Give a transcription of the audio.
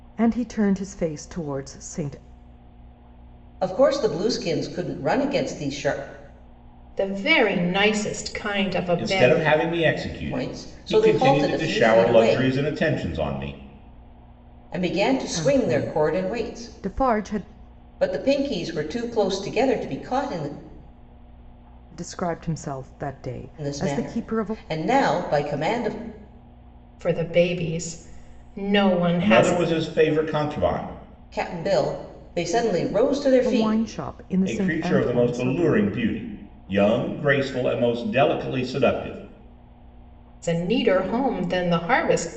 and he turned his face towards St. Of course the Blueskins couldn't run against these sharp... The very nicest kind of a bed. Instead of having me executed, so he continued to shower luxuries and attentions on me. And began to swing their cord and weights. Defarge had... But the Pinkies were too close together to be caught in the... described himself that day as the keeper of a... And now, by command of... For the babies, no one has... Mother was his favorite concubine. Captain Bill, they suddenly rose to their feet. A wine shop in the St. creature of the most alluring beauty, young, graceful, and most delicately seductive. It's a neater home than the harvest.